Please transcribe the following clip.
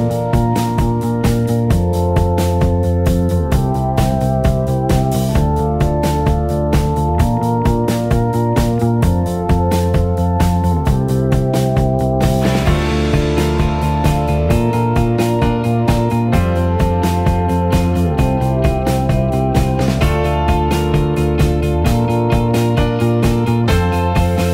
(no speech)